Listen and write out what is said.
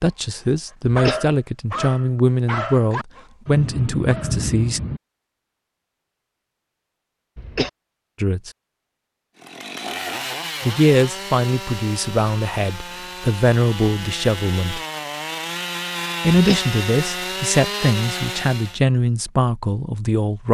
Duchesses, the most delicate and charming women in the world, went into ecstasies. The years finally produce around the head the venerable dishevelment. In addition to this, he said things which had the genuine sparkle of the old rock.